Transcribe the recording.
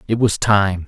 It was time.